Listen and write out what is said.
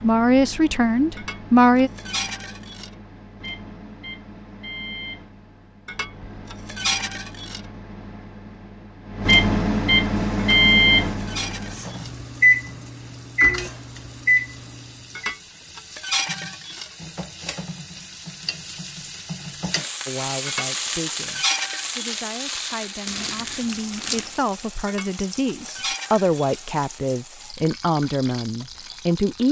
Marius returned. Marius... without speaking. The desire to hide them may often be itself a part of the disease. Other white captives in Omdurman, into